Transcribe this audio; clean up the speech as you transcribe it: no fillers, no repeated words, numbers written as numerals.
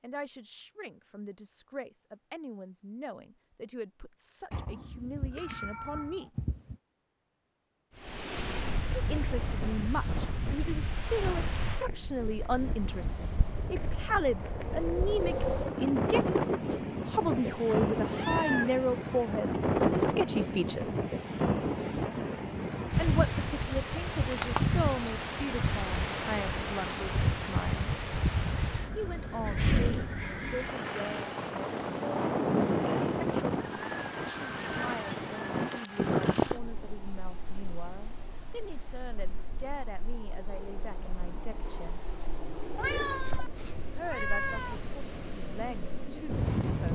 and I should shrink from the disgrace of anyone's knowing that you had put such a humiliation upon me. It interested me much, because it was so exceptionally uninteresting. A pallid, anemic, indifferent hobbledehoy with a high, narrow forehead and sketchy features. And what particular painter does your soul most beautiful? I asked bluntly with a smile. He went on gazing with a vacant glare and an affectionate smile from the corners of his mouth meanwhile. Then he turned and stared at me as I lay back in my deck chair. Heard about Dr. Fortescue's leg, too, I suppose.